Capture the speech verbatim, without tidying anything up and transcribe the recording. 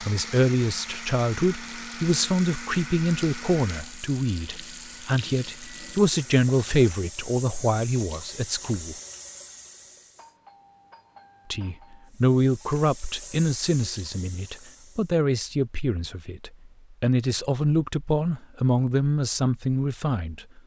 From his earliest childhood he was fond of creeping into a corner to read, and yet he was a general favourite all the while he was at school. No real corrupt inner cynicism in it, but there is the appearance of it, and it is often looked upon among them as something refined,